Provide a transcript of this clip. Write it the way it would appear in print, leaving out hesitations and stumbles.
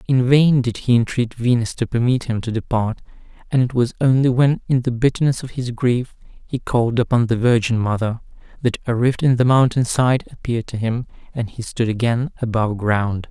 In vain did he entreat Venus to permit him to depart, and it was only when, in the bitterness of his grief, he called upon the Virgin Mother, that a rift in the mountain side appeared to him, and he stood again above ground.